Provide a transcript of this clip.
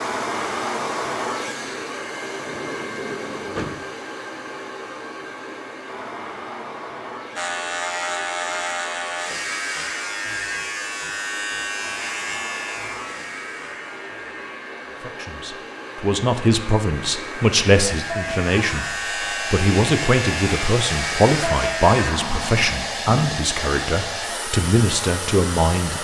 It was not his province, much less his inclination, but he was acquainted with a person qualified by his profession and his character to minister to a mind